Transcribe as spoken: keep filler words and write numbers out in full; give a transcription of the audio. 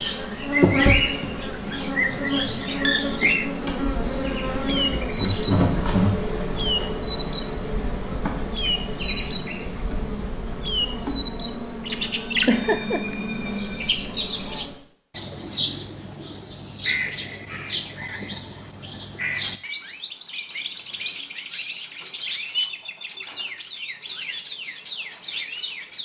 Questo ecco.